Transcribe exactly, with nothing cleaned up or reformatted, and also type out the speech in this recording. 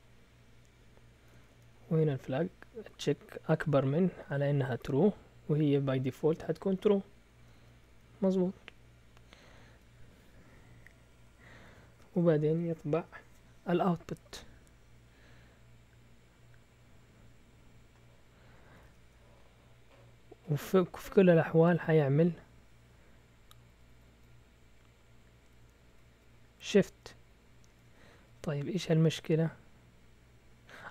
وهنا الفلاج تشيك اكبر من على انها ترو، وهي باي ديفولت هتكون ترو. مظبوط. وبعدين يطبع الاوتبوت. وفي كل الاحوال هيعمل شيفت. طيب ايش المشكلة؟